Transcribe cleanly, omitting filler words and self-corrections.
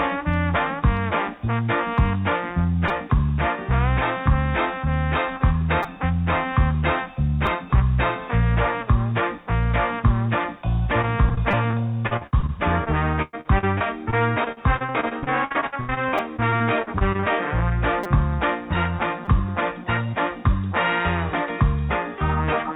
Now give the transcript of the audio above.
(no speech)